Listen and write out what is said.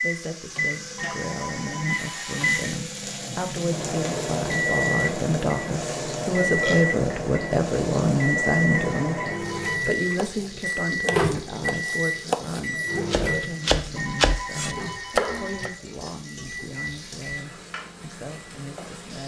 They set the stakes to grill and then explained them. Afterwards Peter spied Ballard Demodocus, who was a favorite with everyone and sang to him. But Ulysses kept on turning his eyes towards the sun, which showed him missing the sky, for he was longing to be on his way, himself in his dismay.